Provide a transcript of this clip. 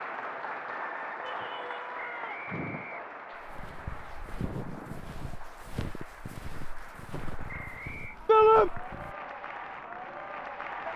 (no speech)